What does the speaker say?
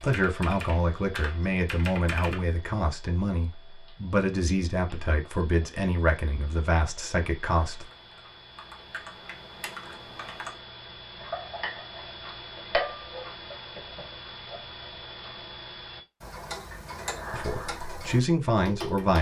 Pleasure from alcoholic liquor may at the moment outweigh the cost in money, but a diseased appetite forbids any reckoning of the vast psychic cost. Choosing vines or vines